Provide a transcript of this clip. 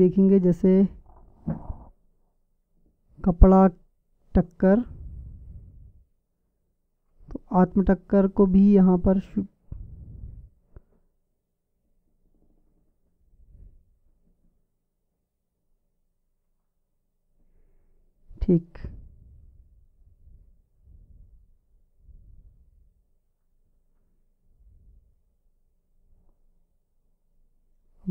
देखेंगे जैसे कपड़ा टक्कर, तो आत्म टक्कर को भी यहाँ पर ठीक।